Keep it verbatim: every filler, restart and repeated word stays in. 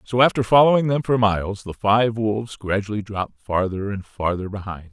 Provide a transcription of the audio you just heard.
So after following them for miles, the five wolves gradually dropped farther and farther behind.